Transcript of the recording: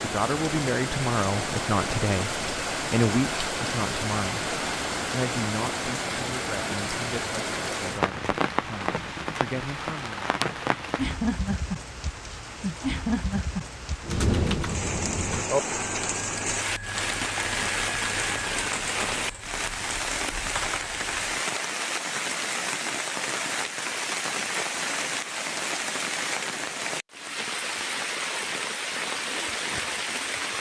The daughter will be married tomorrow, if not today. In a week, if not tomorrow. And I do not think you should regret when you can get pregnant. Forget him for a minute. Oh.